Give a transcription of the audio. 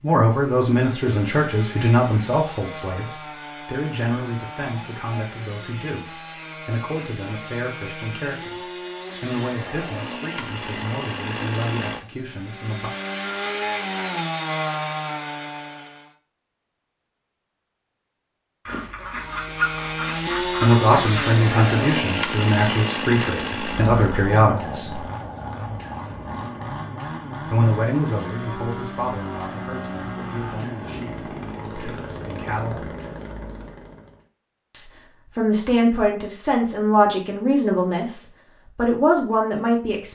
Moreover, those ministers and churches who do not themselves hold slaves very generally defend the conduct of those who do, and accord to them a fair Christian character, and in the way of business frequently take mortgages and levy executions in the and was often sending contributions to the Natchez Free Trader and other periodicals. And when the wedding was over, he told his father-in-law, the herdsman, what he had done with the sheep, pigs, and cattle. From the standpoint of sense and logic and reasonableness, but it was one that might be expected